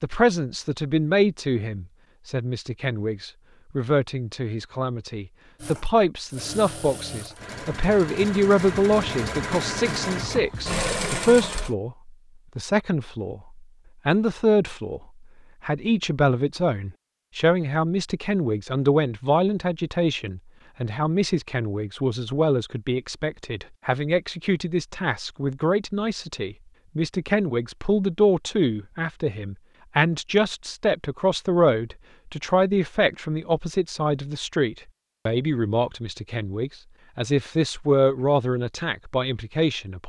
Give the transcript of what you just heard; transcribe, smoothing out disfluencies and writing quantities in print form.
"The presents that have been made to him," said Mr. Kenwigs, reverting to his calamity. "The pipes, the snuff boxes, a pair of India rubber galoshes that cost 6 and 6. The first floor, the second floor, and the third floor had each a bell of its own," showing how Mr. Kenwigs underwent violent agitation, and how Mrs. Kenwigs was as well as could be expected. Having executed this task with great nicety, Mr. Kenwigs pulled the door to after him, and just stepped across the road to try the effect from the opposite side of the street. "Baby," remarked Mr. Kenwigs, as if this were rather an attack by implication upon